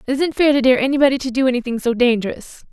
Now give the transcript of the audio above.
It isn't fair to dare anybody to do anything so dangerous.